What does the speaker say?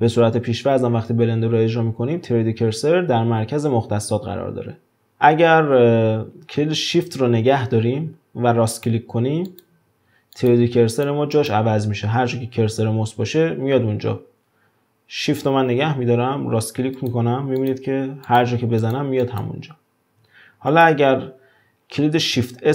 به صورت پیش‌فرض وقتی بلندر رو اجرا می‌کنیم 3D کرسر در مرکز مختصات قرار داره. اگر کلید شیفت رو نگه داریم و راست کلیک کنیم 3D کرسر ما جاش عوض میشه. هر جا که کرسر موس باشه میاد اونجا. شیفت رو من نگه میدارم، راست کلیک میکنم، میبینید که هر جا که بزنم میاد همونجا. حالا اگر کلید شیفت